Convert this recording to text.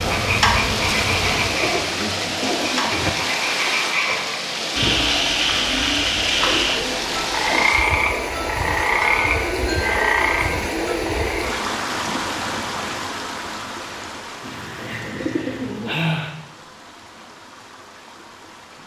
(no speech)